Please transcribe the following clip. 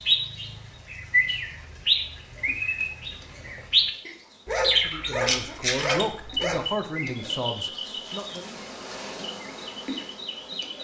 Deep in the North core, milk into heart-rending sobs. Not the